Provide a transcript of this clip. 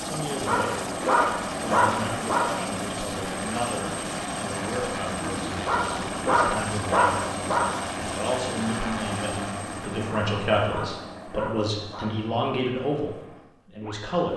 some years ago, another but also the differential calculus, but it was an elongated oval and was colored.